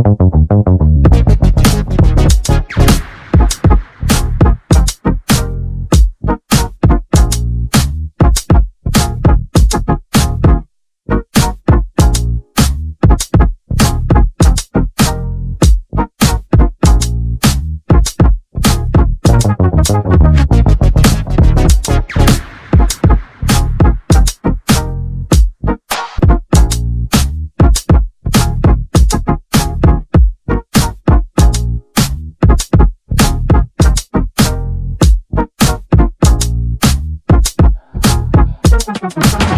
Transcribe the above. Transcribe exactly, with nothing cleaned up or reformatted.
(no speech)